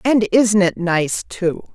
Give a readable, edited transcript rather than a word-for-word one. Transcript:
And isn't it nice, too?